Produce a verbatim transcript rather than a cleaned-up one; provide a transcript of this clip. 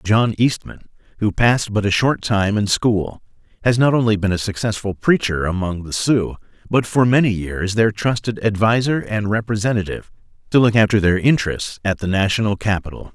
John Eastman, who passed but a short time in school, has not only been a successful preacher among the Sioux, but for many years their trusted advisor and representative to look after their interests at the national capital.